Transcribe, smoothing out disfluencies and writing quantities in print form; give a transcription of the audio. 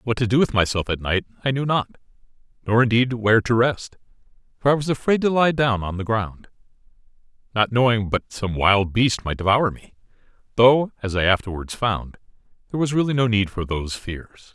What to do with myself at night I knew not, nor indeed where to rest, for I was afraid to lie down on the ground, not knowing but some wild beast might devour me, though, as I afterwards found, there was really no need for those fears.